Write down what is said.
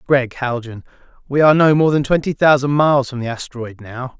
Greg Haljan. We are no more than 20,000 miles from the asteroid now.